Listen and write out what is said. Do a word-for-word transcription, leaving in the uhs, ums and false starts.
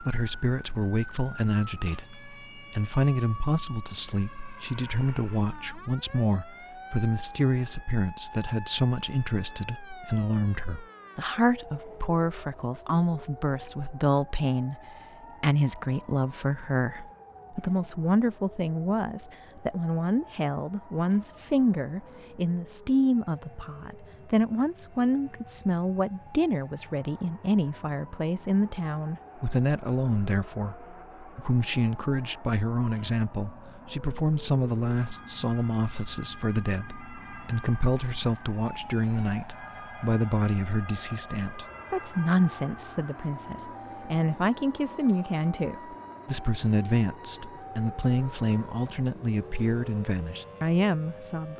but her spirits were wakeful and agitated, and finding it impossible to sleep, she determined to watch once more for the mysterious appearance that had so much interested and alarmed her. The heart of poor Freckles almost burst with dull pain and his great love for her. But the most wonderful thing was that when one held one's finger in the steam of the pot, then at once one could smell what dinner was ready in any fireplace in the town. With Annette alone, therefore, whom she encouraged by her own example, she performed some of the last solemn offices for the dead, and compelled herself to watch during the night by the body of her deceased aunt. "That's nonsense," said the princess, "and if I can kiss him, you can too." This person advanced, and the playing flame alternately appeared and vanished. "I am," sobbed